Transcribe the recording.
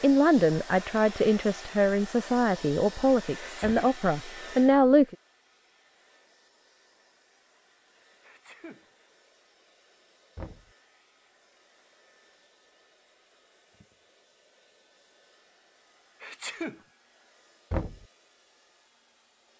In London, I tried to interest her in society or politics and the opera, and now Luke...